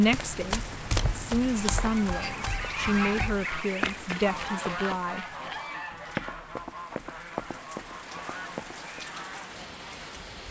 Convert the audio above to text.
Next day, as soon as the sun rose, she made her appearance, decked as a bride.